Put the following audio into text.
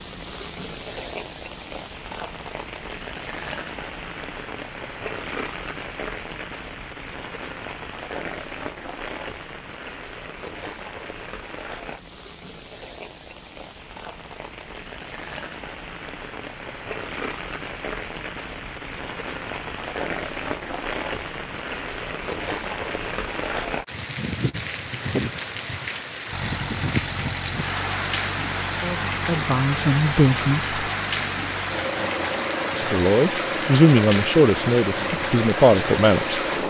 Buying some basements. Lloyd, resuming on the shortest notice his methodical manners.